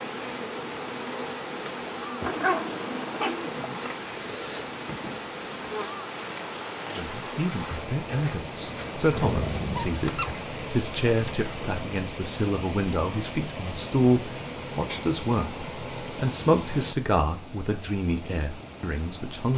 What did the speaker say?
Even their elegance. Sir Thomas, seated, his chair tipped back against the sill of a window, his feet on a stool, watched us work, and smoked his cigar with a dreamy air. Rings which hung